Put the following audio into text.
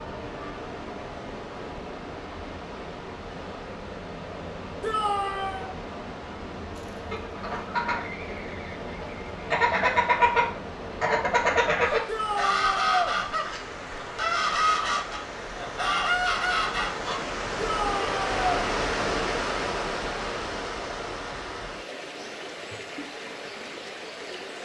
(no speech)